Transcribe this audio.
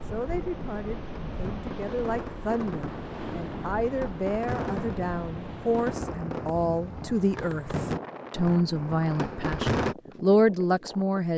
So they departed and came together like thunder, and either bare other down, horse and all, to the earth. Tones of violent passion. Lord Luxmore